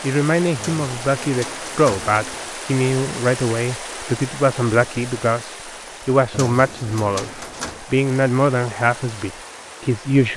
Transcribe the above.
It reminded him of Blacky the Crow, but he knew right away that it wasn't Blacky because it was so much smaller, being not more than half as big. His usual